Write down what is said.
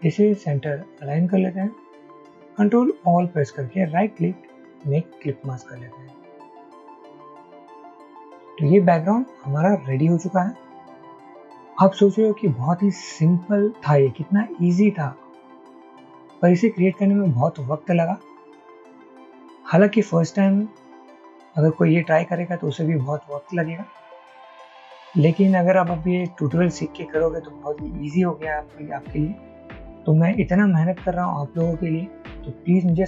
इसे centre align कर लेते हैं। कंट्रोल ऑल प्रेस करके right click make clip mask कर लेते हैं। तो ये बैकग्राउंड हमारा रेडी हो चुका है। आप सोच रहे हो कि बहुत ही सिंपल था, ये कितना इजी था, पर इसे क्रिएट करने में बहुत वक्त लगा। हालांकि फर्स्ट टाइम अगर कोई ये ट्राई करेगा तो उसे भी बहुत वक्त लगेगा, लेकिन अगर आप अभी ये ट्यूटोरियल सीख के करोगे तो बहुत ही ईजी हो गया आपके लिए। तो मैं इतना मेहनत कर रहा हूँ आप लोगों के लिए, तो प्लीज़ मुझे